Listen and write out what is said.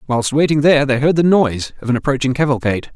Whilst waiting there, they heard the noise of an approaching cavalcade.